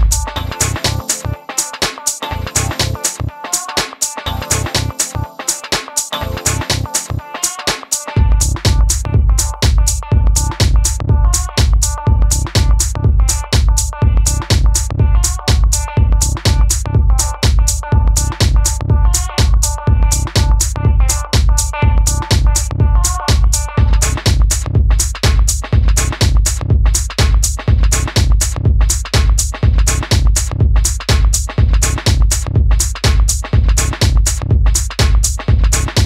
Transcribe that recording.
(no speech)